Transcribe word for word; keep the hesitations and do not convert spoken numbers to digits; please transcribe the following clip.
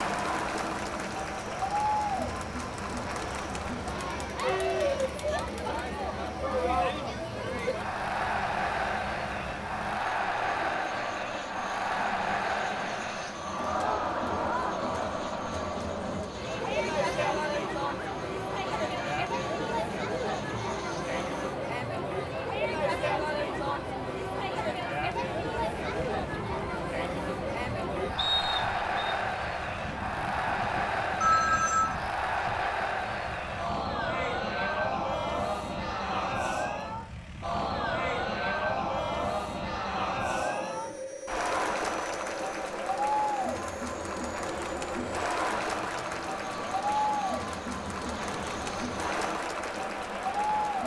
(no speech)